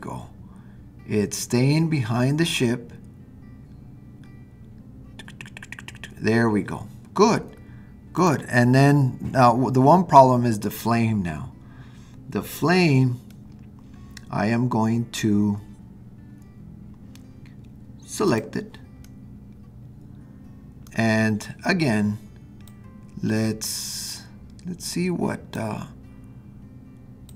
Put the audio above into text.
go. It's staying behind the ship. There we go. Good. Good. And then now the one problem is the flame now. The flame, I am going to select it. And again, let's see what